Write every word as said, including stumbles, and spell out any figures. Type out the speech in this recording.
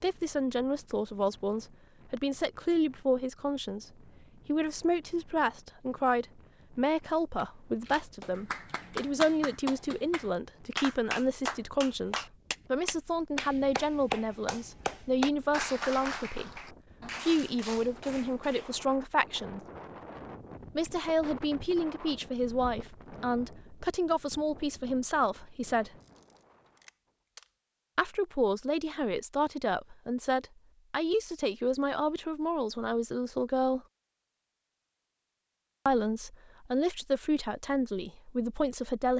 If this ungenerous thought of Osborne's had been set clearly before his conscience, he would have smote his breast, and cried mea culpa with the best of them. It was only that he was too indolent to keep an unassisted conscience. But Mister Thornton had no general benevolence, no universal philanthropy. Few even would have given him credit for strong affections. Mister Hale had been peeling a peach for his wife, and, cutting off a small piece for himself, he said. After a pause, Lady Harriet started up and said, "I used to take you as my arbiter of morals when I was a little girl." Silence, and lifted the fruit out tenderly, with the points of her delicate